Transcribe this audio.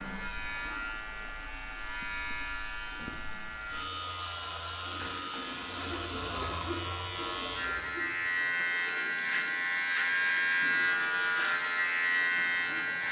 (no speech)